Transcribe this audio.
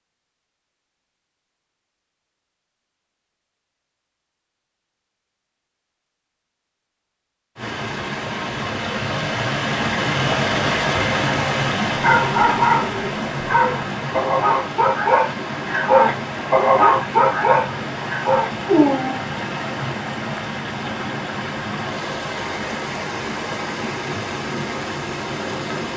(no speech)